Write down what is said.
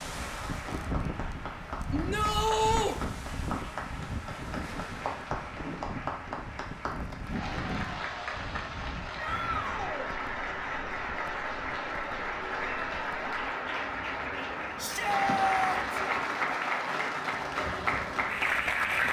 No! Shit!